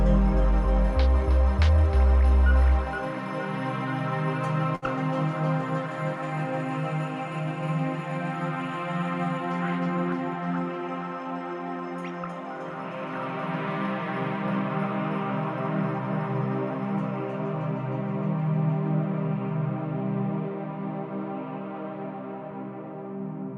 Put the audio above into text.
(no speech)